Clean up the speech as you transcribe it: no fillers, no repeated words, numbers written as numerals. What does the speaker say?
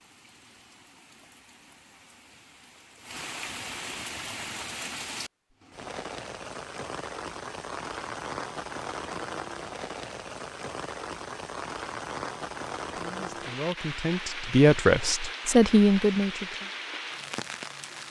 "Well content to be at rest," said he in good-natured tone.